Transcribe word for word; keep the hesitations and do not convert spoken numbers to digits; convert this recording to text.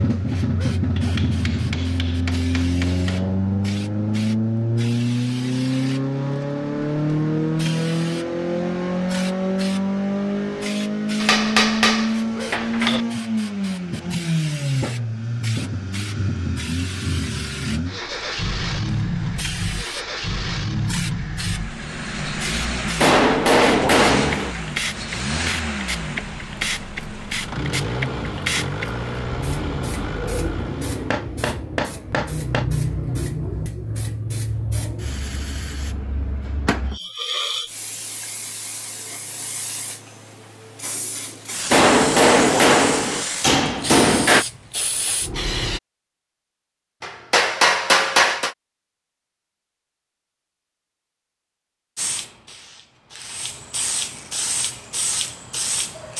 (no speech)